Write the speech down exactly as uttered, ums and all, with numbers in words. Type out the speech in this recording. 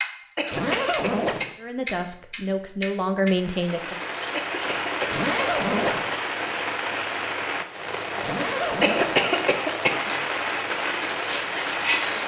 During the dusk, Noakes no longer maintained a